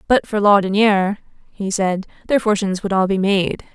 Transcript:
But for Laudonnière, he said, their fortunes would all be made,